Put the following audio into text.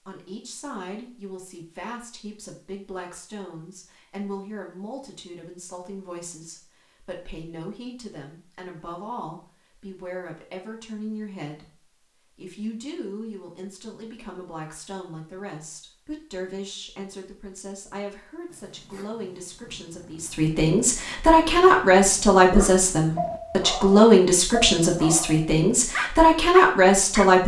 On each side you will see vast heaps of big black stones, and will hear a multitude of insulting voices. But pay no heed to them, and above all, beware of ever turning your head. If you do, you will instantly become a black stone like the rest." "Good dervish," answered the princess, "I have heard such glowing descriptions of these 3 things that I cannot rest till I possess them. Such glowing descriptions of these 3 things that I cannot rest till I